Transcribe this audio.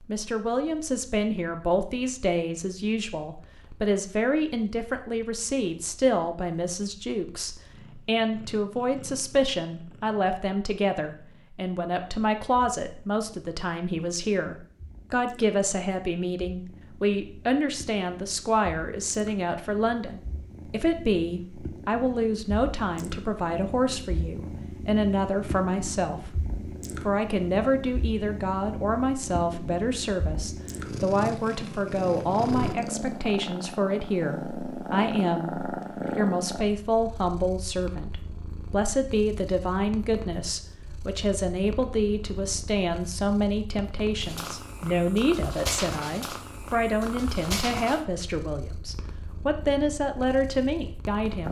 Mr. Williams has been here both these days as usual, but is very indifferently received still by Mrs. Jewkes, and to avoid suspicion I left them together, and went up to my closet most of the time he was here. God give us a happy meeting. We understand the squire is setting out for London. If it be, I will lose no time to provide a horse for you, and another for myself. For I can never do either God or myself better service, though I were to forego all my expectations for it here. I am your most faithful, humble servant. Blessed be the divine goodness which has enabled thee to withstand so many temptations. No need of it, said I, for I don't intend to have Mr. Williams. What then is that letter to me? Guide him